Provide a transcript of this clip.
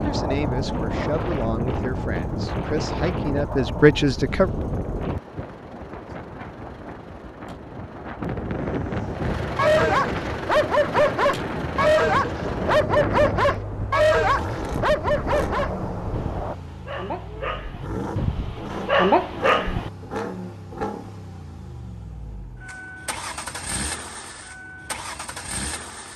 Chris and Amos were shoved along with their friends, Chris hiking up his britches to cover.